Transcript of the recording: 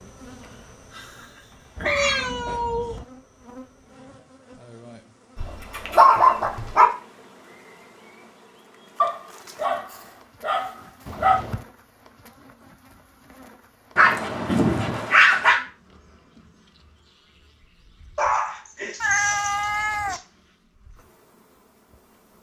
(no speech)